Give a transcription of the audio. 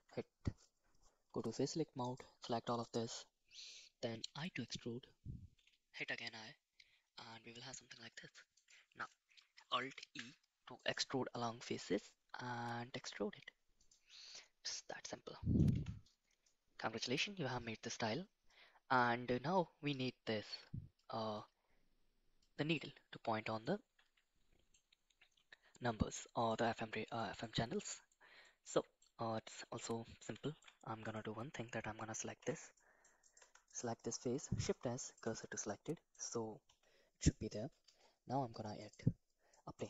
go to face select mode, select all of this, then I to extrude, hit again I, and we will have something like this. Now Alt E to extrude along faces and extrude it. Just that simple. Congratulations, you have made the style. And now we need this, the needle to point on the numbers or the FM channels. So it's also simple. I'm gonna do one thing, that I'm gonna select this face, Shift S, cursor to selected, so it should be there. Now I'm gonna add a plane.